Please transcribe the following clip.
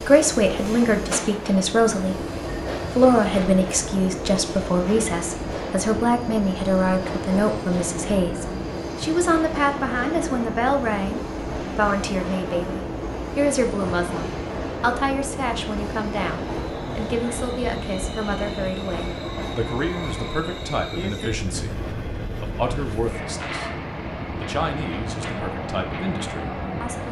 Gracewait had lingered to speak to Miss Rosalie. Flora had been excused just before recess, as her black Minnie had arrived with a note from Mrs. Hayes. "She was on the path behind us when the bell rang," volunteered May Bailey. "Here's your blue muslin. I'll tie your sash when you come down." And giving Sylvia a kiss, her mother hurried away. The Korean was the perfect type of inefficiency, of utter worthlessness. The Chinese is the perfect type of industry, possibly